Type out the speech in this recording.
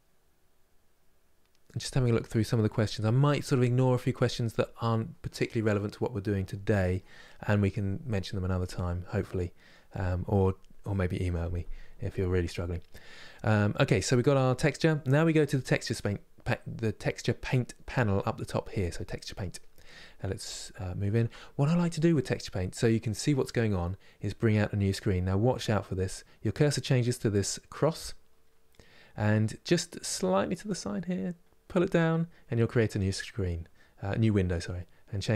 Just having a look through some of the questions. I might sort of ignore a few questions that aren't particularly relevant to what we're doing today, and we can mention them another time, hopefully, or maybe email me if you're really struggling. Okay, so we've got our texture. Now we go to the texture paint panel up the top here. So texture paint. And let's move in. What I like to do with texture paint, so you can see what's going on, is bring out a new screen. Now watch out for this. Your cursor changes to this cross, and just slightly to the side here, pull it down, and you'll create a new screen, new window, sorry, and change